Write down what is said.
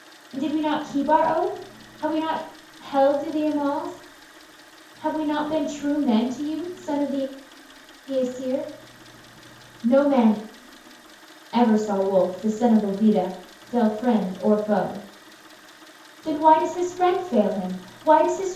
Did we not keep our oath? Have we not held to the Amas? Have we not been true men to you, son of the Aesir? No man ever saw Wulf, the son of Ovida, fail friend or foe. Then why does his friend fail him? Why does his